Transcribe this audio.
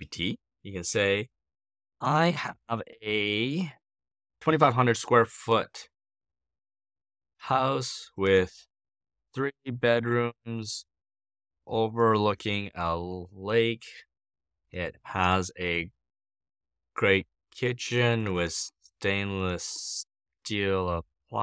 GPT. You can say, I have a 2,500 square foot house with 3 bedrooms overlooking a lake. It has a great kitchen with stainless steel